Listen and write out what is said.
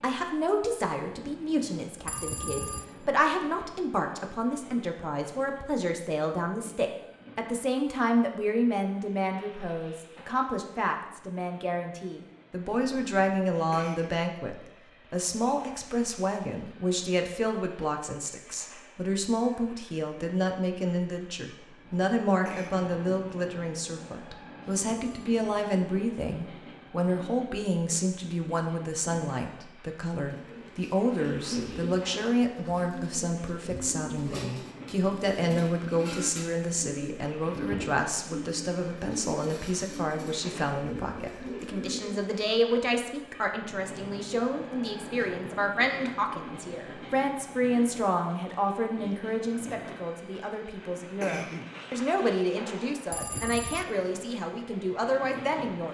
I have no desire to be mutinous, Captain Kidd, but I have not embarked upon this enterprise for a pleasure sail down the Styx. At the same time that weary men demand repose, accomplished facts demand guarantee. The boys were dragging along the banquet, a small express wagon which they had filled with blocks and sticks. But her small boot heel did not make an indenture, not a mark upon the little glittering surfoot. Was happy to be alive and breathing, when her whole being seemed to be one with the sunlight, the color, the odors, the luxuriant warmth of some perfect southern day. He hoped that Edna would go to see her in the city and wrote her address with the stub of a pencil on a piece of card which she found in her pocket. The conditions of the day of which I speak are interestingly shown in the experience of our friend Hawkins here. France, free and strong, had offered an encouraging spectacle to the other peoples of Europe. There's nobody to introduce us, and I can't really see how we can do otherwise than ignore